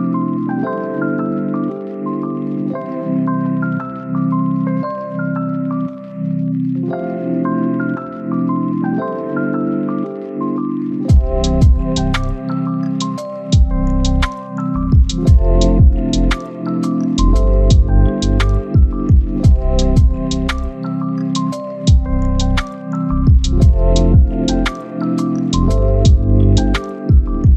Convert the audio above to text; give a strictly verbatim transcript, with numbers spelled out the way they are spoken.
(no speech)